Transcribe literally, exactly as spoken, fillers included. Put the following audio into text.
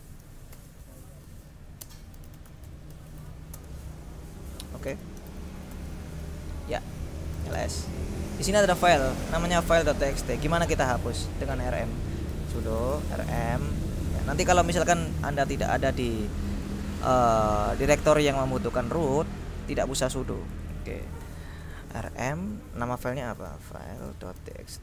Oke. Okay. Ya, ls. Di sini ada file, namanya file.txt. Gimana kita hapus? Dengan rm sudo rm. Ya, nanti kalau misalkan Anda tidak ada di uh, direktori yang membutuhkan root, tidak usah sudo. Oke. Okay. Rm, nama filenya apa? File.txt.